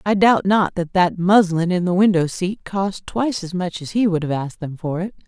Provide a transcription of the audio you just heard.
I doubt not that muslin in the window seat cost twice as much as he would have asked them for it.